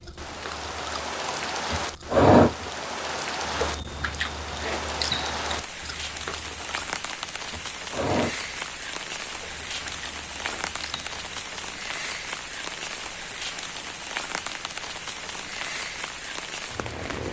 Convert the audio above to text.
(no speech)